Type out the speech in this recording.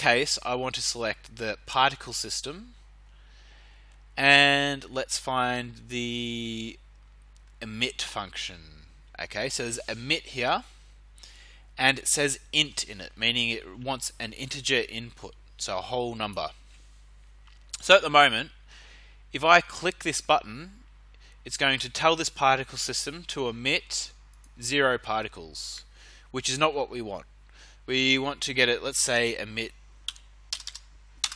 case, I want to select the particle system, and let's find the emit function. Okay, so there's emit here, and it says int in it, meaning it wants an integer input, so a whole number. So at the moment, if I click this button, it's going to tell this particle system to emit 0 particles, which is not what we want. We want to get it, let's say, emit